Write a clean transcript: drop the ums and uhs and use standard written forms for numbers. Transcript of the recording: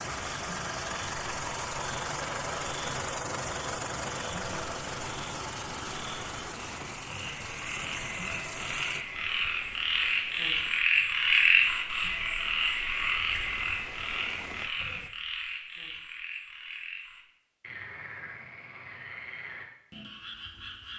(no speech)